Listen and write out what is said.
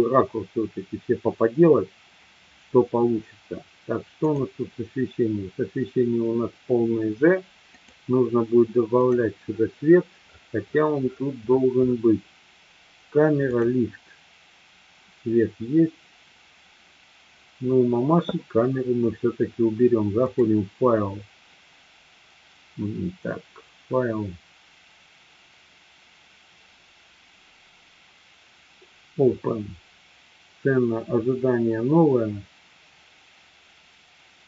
ракурс все-таки все поподелать, что получится. Так, что у нас тут с освещением? С освещением у нас полное Z. Нужно будет добавлять сюда свет, хотя он тут должен быть. Камера, лифт. Свет есть. Ну, мамаши, камеру мы все-таки уберем. Заходим в файл. Так, файл. Open. Цена ожидания новая.